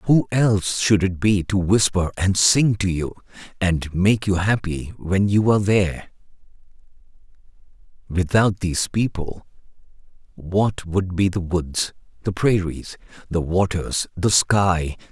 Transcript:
Who else should it be to whisper and sing to you and make you happy when you are there? Without these people, what would be the woods, the prairies, the waters, the sky,